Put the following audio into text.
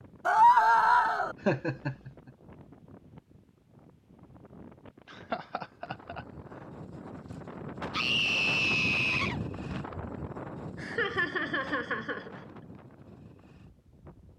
(no speech)